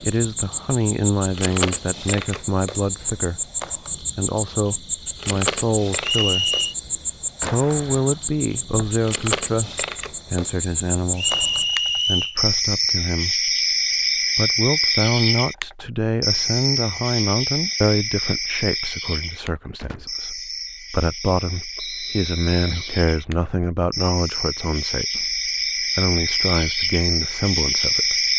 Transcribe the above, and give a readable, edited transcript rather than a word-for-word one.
It is the honey in my veins that maketh my blood thicker, and also my soul stiller. So will it be, O Zarathustra, answered his animal, and pressed up to him. But wilt thou not today ascend a high mountain? Very different shapes according to circumstances. But at bottom, he is a man who cares nothing about knowledge for its own sake, and only strives to gain the semblance of it.